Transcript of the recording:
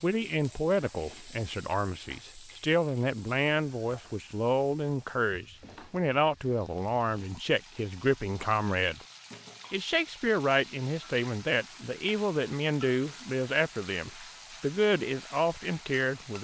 "Witty and poetical," answered Armistice, still in that bland voice which lulled and encouraged, when it ought to have alarmed and checked his gripping comrade. "Is Shakespeare right in his statement that the evil that men do lives after them? The good is oft interred with